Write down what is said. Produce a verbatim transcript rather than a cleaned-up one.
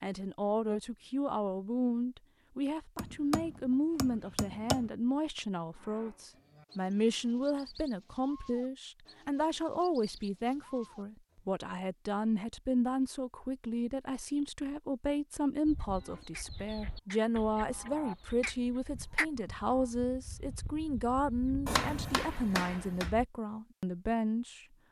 And in order to cure our wound, we have but to make a movement of the hand and moisten our throats. My mission will have been accomplished, and I shall always be thankful for it. What I had done had been done so quickly that I seemed to have obeyed some impulse of despair. Genoa is very pretty with its painted houses, its green gardens, and the Apennines in the background. On the bench,